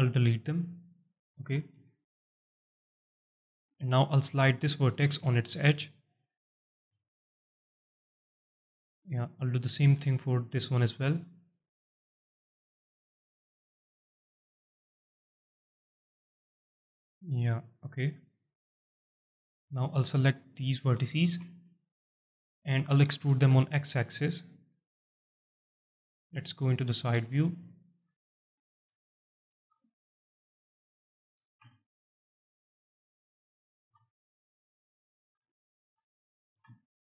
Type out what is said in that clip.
I'll delete them. Okay. And now I'll slide this vertex on its edge. Yeah, I'll do the same thing for this one as well. Yeah, okay. Now I'll select these vertices and I'll extrude them on x-axis. Let's go into the side view.